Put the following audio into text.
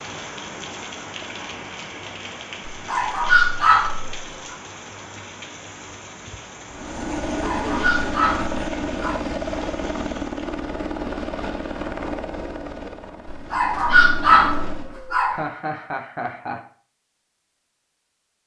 (no speech)